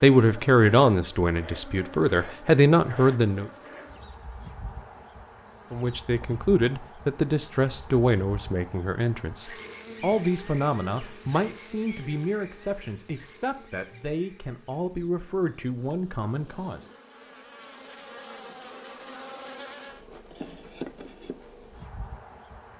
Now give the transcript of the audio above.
They would have carried on this duenna dispute further, had they not heard the note, from which they concluded that the distressed duenna was making her entrance. All these phenomena might seem to be mere exceptions, except that they can all be referred to one common cause.